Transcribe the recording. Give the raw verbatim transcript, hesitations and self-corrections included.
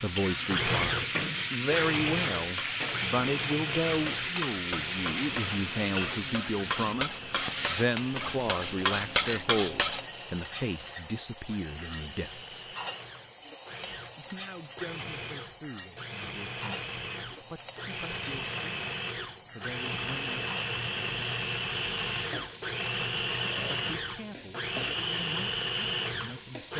The voice replied, "Very well, but it will go ill with you if you fail to keep your promise." Then the claws relaxed their hold, and the face disappeared in the depths. "Now don't be so foolish, my dear Prince, but keep up your strength, for there is one left. But be careful, you might catch it and make a mistake.